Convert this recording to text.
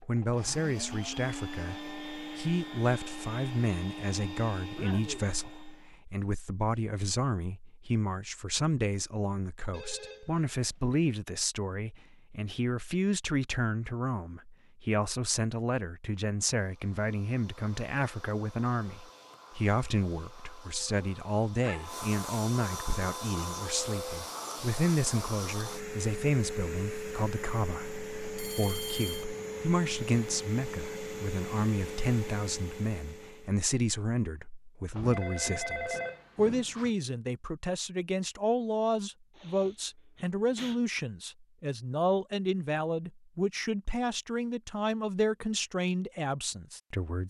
When Belisarius reached Africa, he left 5 men as a guard in each vessel, and with the body of his army, he marched for some days along the coast. Boniface believed this story, and he refused to return to Rome. He also sent a letter to Genseric inviting him to come to Africa with an army. He often worked or studied all day and all night without eating or sleeping. Within this enclosure is a famous building called the Kaaba, or Cube. He marched against Mecca with an army of 10,000 men, and the city surrendered with little resistance. For this reason, they protested against all laws, votes, and resolutions as null and invalid, which should pass during the time of their constrained absence. Afterwards,